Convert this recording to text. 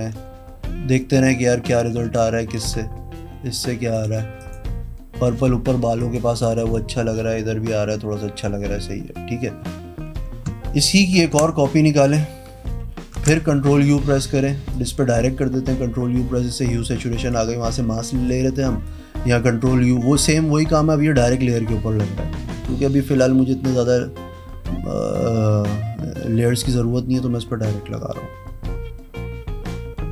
देखते रहे कि यार क्या रिजल्ट आ रहा है, किससे इससे क्या आ रहा है। पर्पल ऊपर बालों के पास आ रहा है, वो अच्छा लग रहा है, इधर भी आ रहा है थोड़ा सा अच्छा लग रहा है, सही है, ठीक है। इसी की एक और कॉपी निकालें, फिर कंट्रोल यू प्रेस करें, डिस्प्ले डायरेक्ट कर देते हैं, कंट्रोल यू प्रेस से ह्यू सैचुरेशन आ गई, वहाँ से मास्क ले रहे थे हम, यहाँ कंट्रोल यू, वो सेम वही काम है, अब ये डायरेक्ट लेयर के ऊपर लग रहा है, क्योंकि अभी फ़िलहाल मुझे इतने ज़्यादा लेयर्स की ज़रूरत नहीं है, तो मैं इस पर डायरेक्ट लगा रहा हूँ।